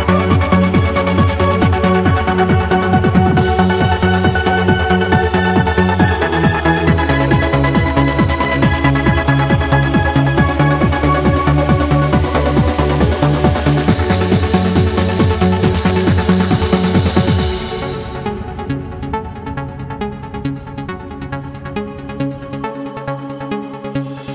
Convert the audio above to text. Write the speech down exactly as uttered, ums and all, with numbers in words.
(no speech)